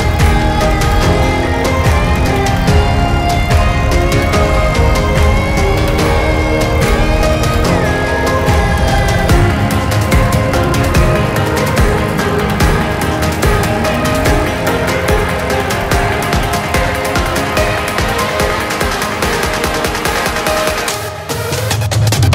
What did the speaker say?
(no speech)